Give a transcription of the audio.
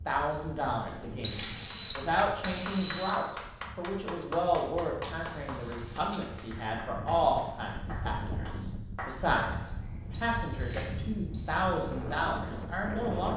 $1,000 to gain, without changing route, for which it was well worth conquering the repugnance he had for all kinds of passengers. Besides, passengers at $2,000 are no longer